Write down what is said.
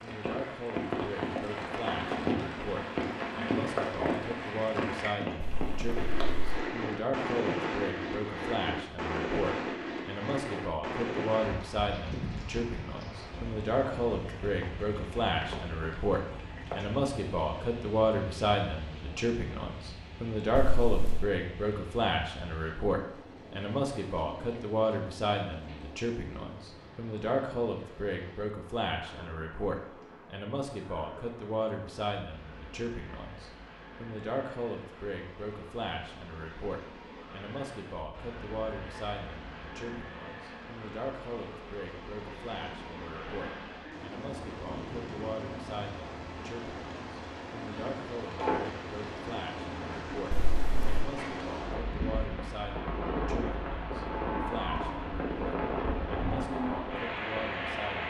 dark foliage broke a flash and a report, and a musket ball hit the water beside them with a chirping noise. From the dark hull of the brig broke a flash and a report, and a musket ball cut the water beside them with a chirping noise. From the dark hull of the brig broke a flash and a report, and a musket ball cut the water beside them with a chirping noise. From the dark hull of the brig broke a flash and a report, and a musket ball cut the water beside them with a chirping noise. From the dark hull of the brig broke a flash and a report, and a musket ball cut the water beside them with a chirping noise. From the dark hull of the brig broke a flash and a report, and a musket ball cut the water beside them with a chirping noise. From the dark hull of the brig broke a flash and a report, and a musket ball cut the water beside them with a chirping noise. A flash and a report, and a musket ball cut the water beside them.